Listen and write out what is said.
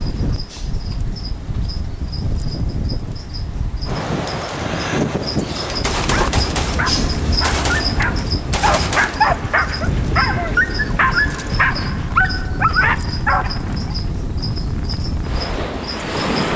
(no speech)